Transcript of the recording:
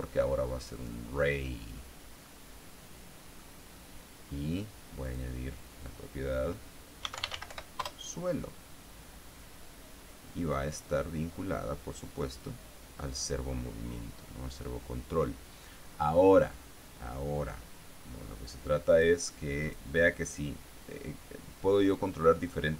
porque ahora va a ser un ray. Y voy a añadir la propiedad suelo. Y va a estar vinculada, por supuesto, al servo movimiento, ¿no? Al servo control. Ahora, lo que se trata es que vea que si puedo yo controlar